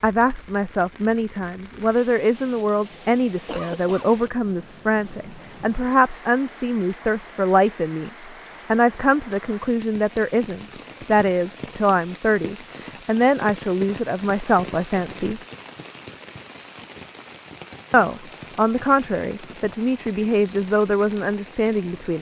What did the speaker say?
I've asked myself many times whether there is in the world any despair that would overcome this frantic and perhaps unseemly thirst for life in me, and I've come to the conclusion that there isn't, that is, till I'm 30, and then I shall lose it of myself, I fancy. No, on the contrary, that Dmitri behaved as though there was an understanding between